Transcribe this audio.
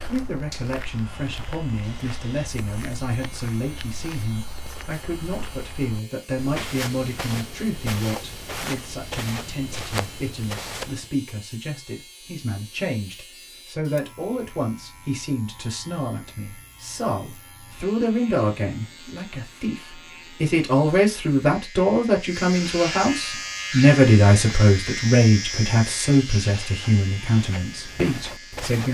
With the recollection fresh upon me of Mr. Lessingham as I had so lately seen him, I could not but feel that there might be a modicum of truth in what, with such an intensity of bitterness, the speaker suggested. His manner changed, so that all at once he seemed to snarl at me. "So, through the window again, like a thief. Is it always through that door that you come into a house?" Never did I suppose that rage could have so possessed a human countenance. "Fate," said